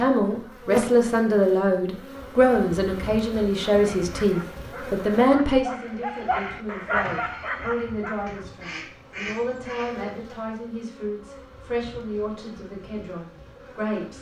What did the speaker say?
Camel, restless under the load, groans and occasionally shows his teeth, but the man paces indifferently to and fro, holding the driver's strap, and all the time advertising his fruits, fresh from the orchards of the Kedron, grapes,